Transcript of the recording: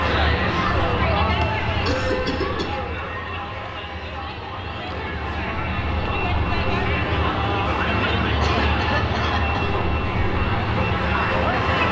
(no speech)